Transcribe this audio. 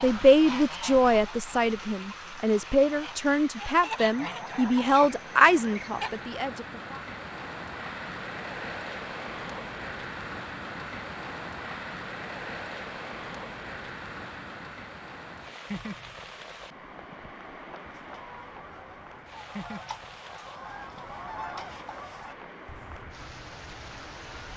They bayed with joy at the sight of him, and as Peter turned to pat them, he beheld Eisenkopf at the edge of the fire.